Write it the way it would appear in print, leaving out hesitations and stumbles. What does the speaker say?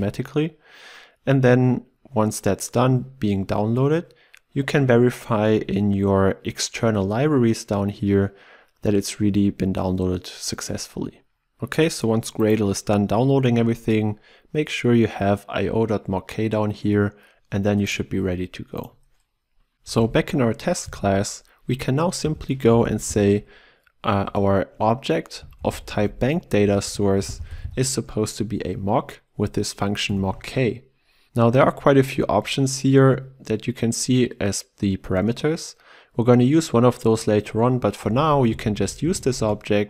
automatically. And then once that's done being downloaded, you can verify in your external libraries down here that it's really been downloaded successfully. Okay, so once Gradle is done downloading everything, make sure you have io.mock down here, and then you should be ready to go. So back in our test class, we can now simply go and say our object of type bank data source is supposed to be a mock with this function mock. Now there are quite a few options here that you can see as the parameters. We're going to use one of those later on, but for now you can just use this object